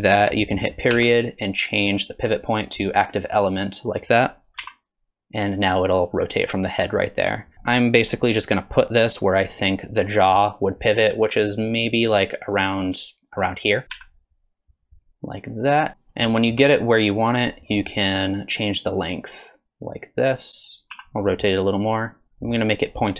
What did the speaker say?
that you can hit period and change the pivot point to active element like that. And now it'll rotate from the head right there. I'm basically just going to put this where I think the jaw would pivot, which is maybe like around here, like that. And when you get it where you want it, you can change the length like this. I'll rotate it a little more. I'm going to make it point